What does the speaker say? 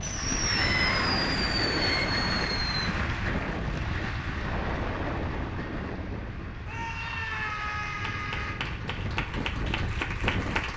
(no speech)